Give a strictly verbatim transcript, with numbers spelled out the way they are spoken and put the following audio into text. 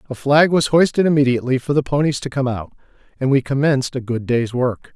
A flag was hoisted immediately for the ponies to come out, and we commenced a good day's work.